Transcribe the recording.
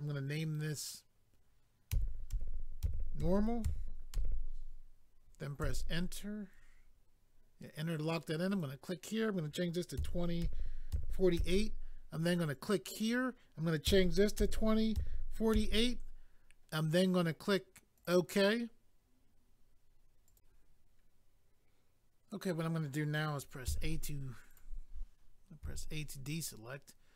I'm going to name this normal. Then press enter. Enter to lock that in. I'm going to click here. I'm going to change this to 2048. I'm then going to click here. I'm going to change this to 2048. I'm then going to click OK. Okay, what I'm going to do now is press A to deselect.